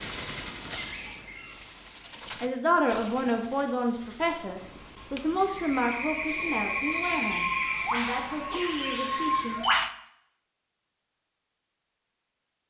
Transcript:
As the daughter of one of Poison's professors, was the most remarkable personality in Wareham, and that for 2 years of teaching